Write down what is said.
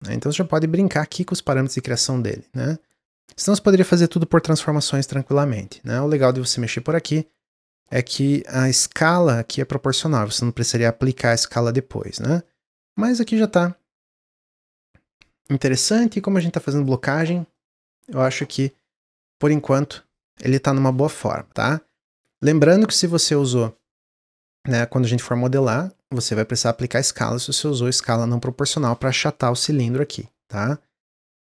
né? Então você já pode brincar aqui com os parâmetros de criação dele, né? Senão você poderia fazer tudo por transformações tranquilamente, né? O legal de você mexer por aqui é que a escala aqui é proporcional, você não precisaria aplicar a escala depois, né? Mas aqui já está interessante, e como a gente está fazendo blocagem, eu acho que, por enquanto, ele está numa boa forma, tá? Lembrando que se você usou, né, quando a gente for modelar, você vai precisar aplicar escala se você usou escala não proporcional para achatar o cilindro aqui, tá?